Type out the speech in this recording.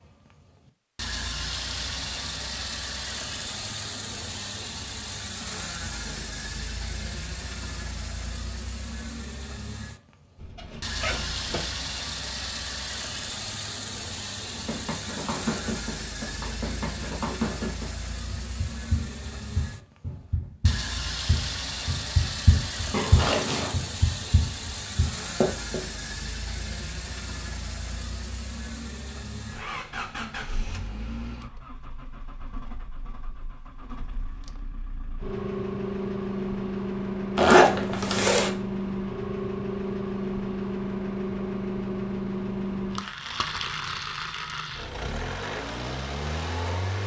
(no speech)